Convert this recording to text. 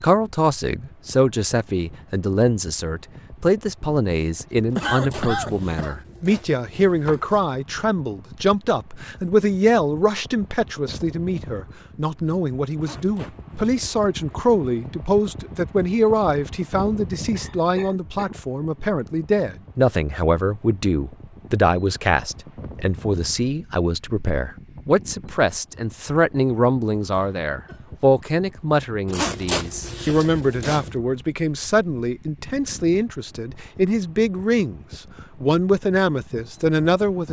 Carl Tausig, So Giuseppe, and de Lenz assert, played this Polonaise in an unapproachable manner. Mitya, hearing her cry, trembled, jumped up, and with a yell rushed impetuously to meet her, not knowing what he was doing. Police Sergeant Crowley deposed that when he arrived he found the deceased lying on the platform apparently dead. Nothing, however, would do. The die was cast, and for the sea I was to prepare. What suppressed and threatening rumblings are there? Volcanic mutterings these. He remembered it afterwards, became suddenly intensely interested in his big rings, one with an amethyst and another with